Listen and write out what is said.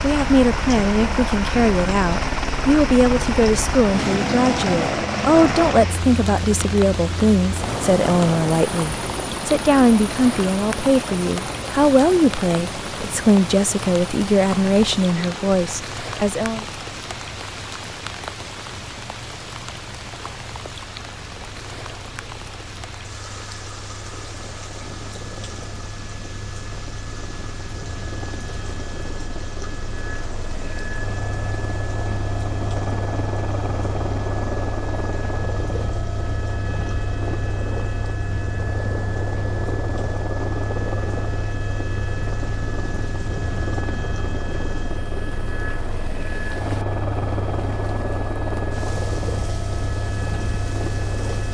We have made a plan, and if we can carry it out, you will be able to go to school until you graduate. Oh, don't let's think about disagreeable things, said Eleanor lightly. Sit down and be comfy, and I'll play for you. How well you play, exclaimed Jessica with eager admiration in her voice, as Eleanor...